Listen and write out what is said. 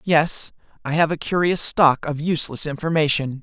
Yes, I have a curious stock of useless information.